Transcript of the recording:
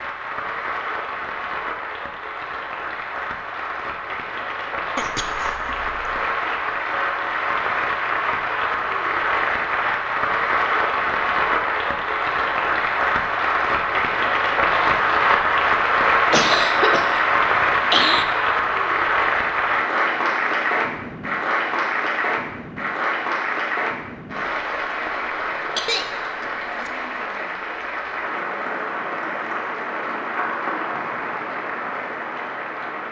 (no speech)